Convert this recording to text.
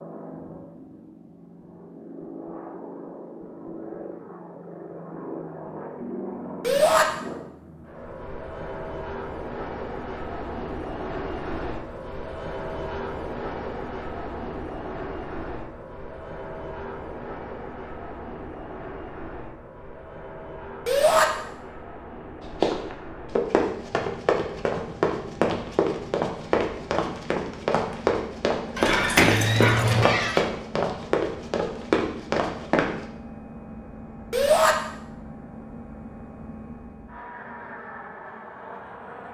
(no speech)